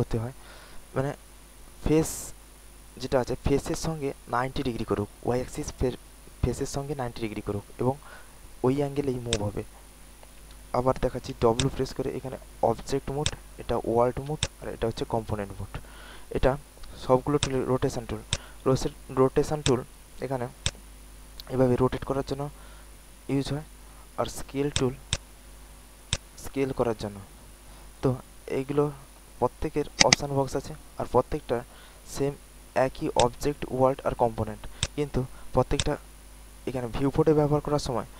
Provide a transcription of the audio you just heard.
করতে হয়, মানে ফেস যেটা আছে ফেসের সঙ্গে 90 ডিগ্রি করুক, ওয়াই অ্যাক্সিস ফেসের সঙ্গে 90 ডিগ্রি করুক এবং ওই অ্যাঙ্গেলেই মুভ হবে। আবার দেখাচ্ছি, ডব্লু প্রেস করে এখানে অবজেক্ট মোড, এটা ওয়ার্ল্ড মোড, আর এটা হচ্ছে কম্পোনেন্ট মোড। এটা সবগুলো টুল রোটেশন টুল। রোটেশন টুল এখানে এভাবে রোটেট করার জন্য ইউজ হয়, আর স্কেল টুল স্কেল করার জন্য। তো এইগুলো প্রত্যেকের অপশান বক্স আছে, আর প্রত্যেকটা সেম একই অবজেক্ট ওয়ার্ল্ড আর কম্পোনেন্ট, কিন্তু প্রত্যেকটা এখানে ভিউ পোর্টে ব্যবহার করার সময়